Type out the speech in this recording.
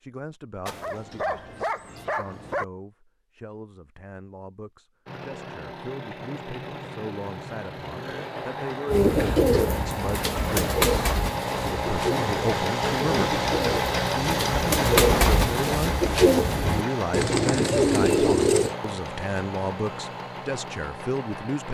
She glanced about the rusty front stove, shelves of tan law books, a desk chair filled with newspapers so long sat upon that they were smudged and wrinkled. The person who opened, she murmured, "She realized that it was of tan law books, desk chair filled with newspapers."